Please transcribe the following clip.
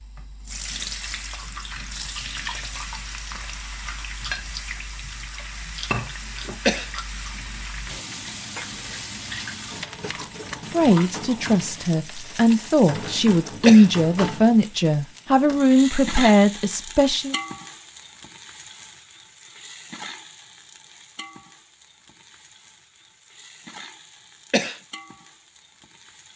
Afraid to trust her and thought she would injure the furniture. Have a room prepared especially.